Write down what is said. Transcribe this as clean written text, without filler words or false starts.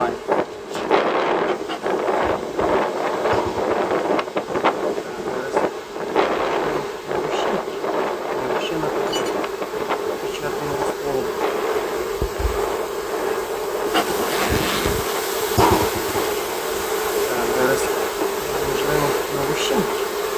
(no speech)